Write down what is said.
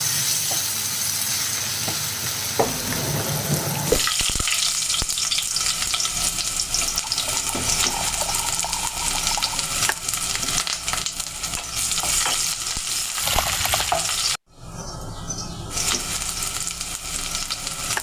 (no speech)